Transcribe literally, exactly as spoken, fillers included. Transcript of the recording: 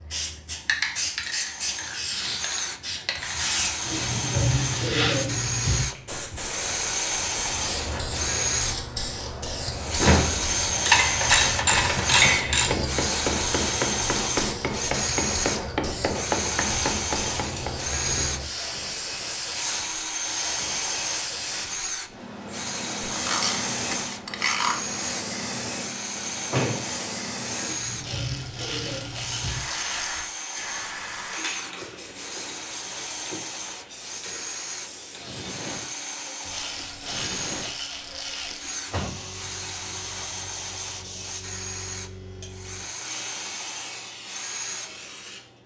(no speech)